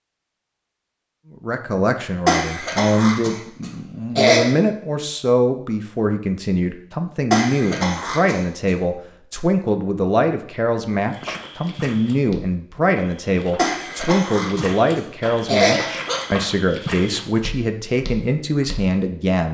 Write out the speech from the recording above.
Recollection writing. With a minute or so before he continued, something new and bright on the table twinkled with the light of Carol's match. Something new and bright on the table twinkled with the light of Carol's match. My cigarette case, which he had taken into his hand again.